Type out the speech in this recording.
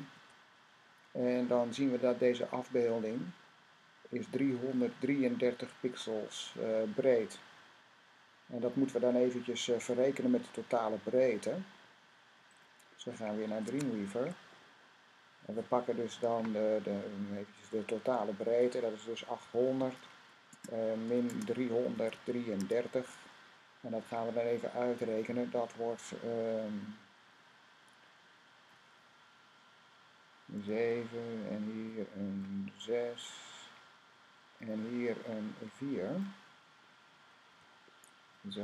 En dan zien we dat deze afbeelding is 333 pixels breed. En dat moeten we dan eventjes verrekenen met de totale breedte. Dus we gaan weer naar Dreamweaver. En we pakken dus dan de totale breedte, dat is dus 800 min 333. En dat gaan we dan even uitrekenen. Dat wordt 7 en hier een 6 en hier een 4.